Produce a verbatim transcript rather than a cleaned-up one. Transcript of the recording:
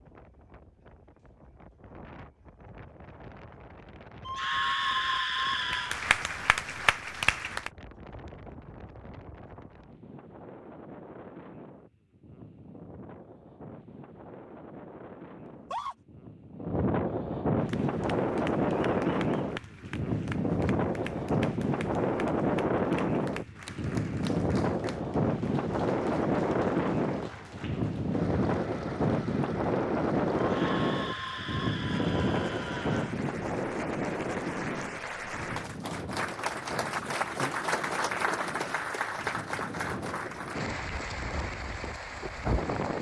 (no speech)